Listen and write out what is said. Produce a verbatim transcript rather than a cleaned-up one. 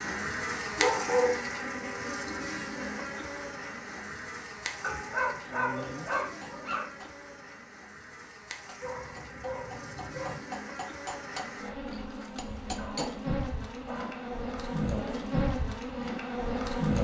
(no speech)